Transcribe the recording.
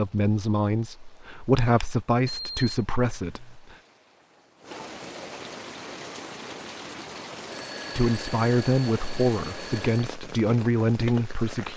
of men's minds would have sufficed to suppress it, to inspire them with horror against the unrelenting persecution